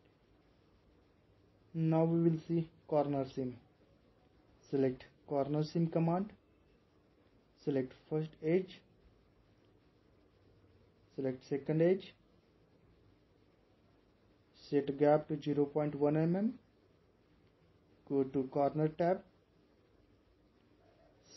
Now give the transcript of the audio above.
Now we will see corner sim. Select corner sim command. Select first edge. Select second edge. Set gap to 0.1 mm. Go to corner tab.